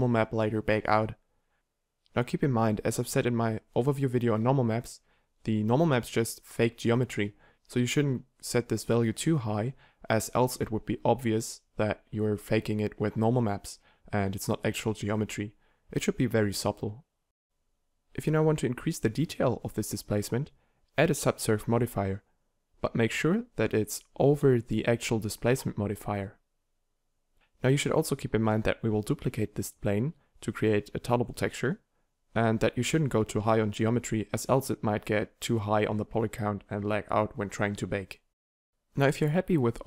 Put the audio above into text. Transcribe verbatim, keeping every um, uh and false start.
map layer bake out. Now keep in mind, as I've said in my overview video on normal maps, the normal map's just fake geometry, so you shouldn't set this value too high, as else it would be obvious that you're faking it with normal maps and it's not actual geometry. It should be very subtle. If you now want to increase the detail of this displacement, add a subsurf modifier, but make sure that it's over the actual displacement modifier. Now you should also keep in mind that we will duplicate this plane to create a tunnelable texture, and that you shouldn't go too high on geometry, as else it might get too high on the poly count and lag out when trying to bake. Now if you're happy with